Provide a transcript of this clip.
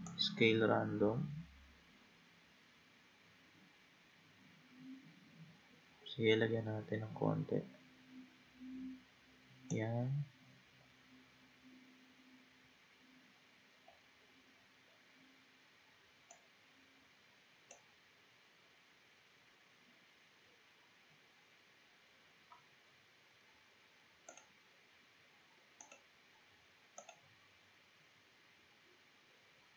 scale random. Sige, lagyan natin ng konti. Yan.